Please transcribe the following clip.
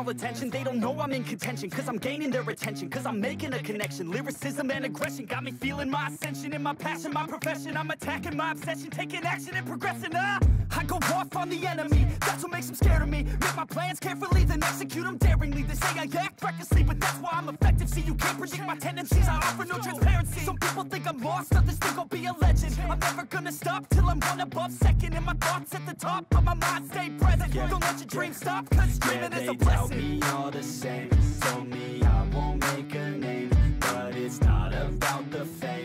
attention. They don't know I'm in contention, cause I'm gaining their attention, cause I'm making a connection. Lyricism and aggression got me feeling my ascension. In my passion, my profession, I'm attacking my obsession, taking action and progressing. I go off on the enemy, that's what makes them scared of me. Make my plans carefully, then execute them daringly. They say I act recklessly, but that's why I'm effective. See, you can't predict my tendencies, I offer no transparency. Some people think I'm lost, others think I'll be a legend. I'm never gonna stop till I'm one above second. And my thoughts at the top, but my mind stay present. Don't let your dreams stop, cause dreaming is a blessing. They tell me all the same, told me I won't make a name, but it's not about the fame.